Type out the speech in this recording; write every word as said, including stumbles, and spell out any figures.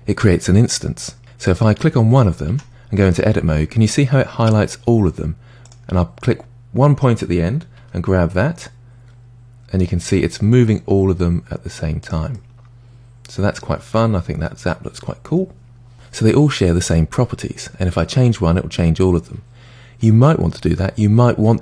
it creates an instance. So if I click on one of them and go into edit mode, can you see how it highlights all of them? And I'll click one point at the end and grab that, and you can see it's moving all of them at the same time. So that's quite fun. I think that zap looks quite cool. So they all share the same properties, and if I change one, it will change all of them. You might want to do that. You might want